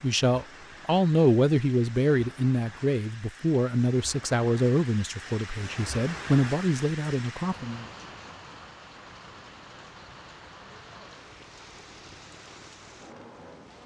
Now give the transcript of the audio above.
We shall all know whether he was buried in that grave before another 6 hours are over, Mr. Quarterpage, he said, when a body's laid out in a coffin.